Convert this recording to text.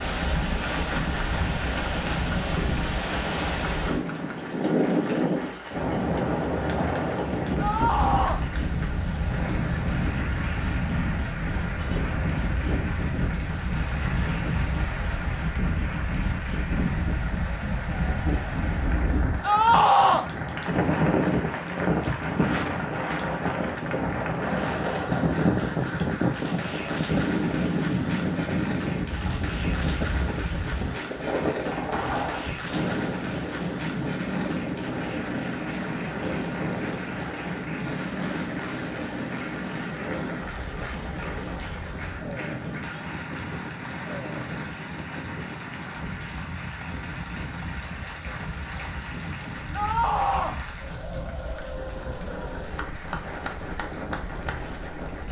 (no speech)